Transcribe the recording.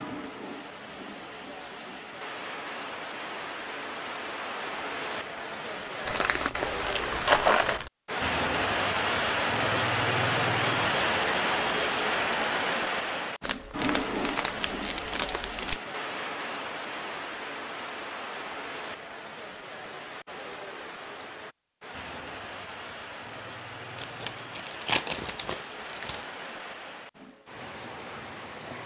(no speech)